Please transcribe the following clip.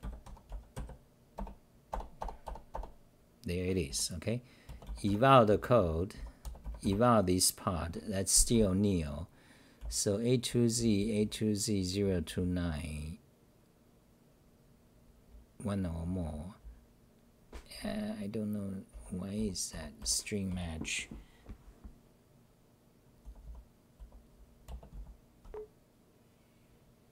There it is, okay? Eval the code, eval this part, that's still nil. So A2Z029, one or more. I don't know why is that string match.